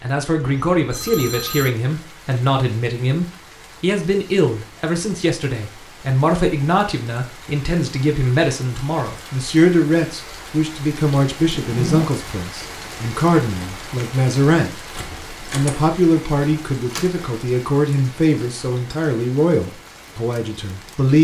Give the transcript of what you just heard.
And as for Grigory Vasilievich hearing him and not admitting him, he has been ill ever since yesterday, and Marfa Ignatievna intends to give him medicine tomorrow. Monsieur de Retz wished to become Archbishop in his uncle's place, and Cardinal, like Mazarin, and the popular party could with difficulty accord him favors so entirely royal. Coadjutor, believe